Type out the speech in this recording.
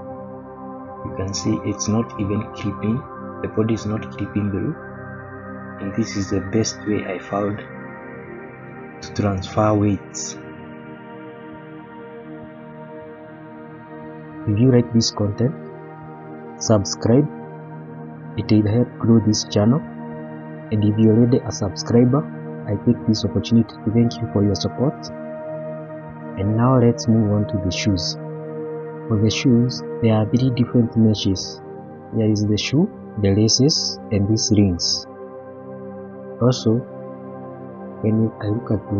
You can see it's not even creeping, the body is not creeping through. And this is the best way I found to transfer weights. If you like this content, subscribe. It will help grow this channel. And if you're already a subscriber, I take this opportunity to thank you for your support. And now let's move on to the shoes. For the shoes, there are 3 different meshes. There is the shoe, the laces, and these rings. Also, when I look at